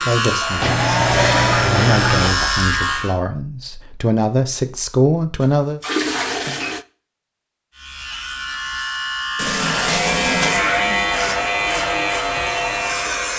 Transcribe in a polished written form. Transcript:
Augustine, one gave 100 florins, to another 60, to another...